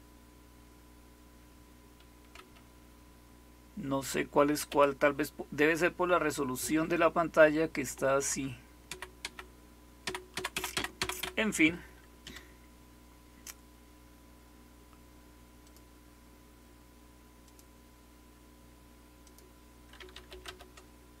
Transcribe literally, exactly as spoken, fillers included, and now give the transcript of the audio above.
No sé cuál es cuál, tal vez debe ser por la resolución de la pantalla que está así. En fin.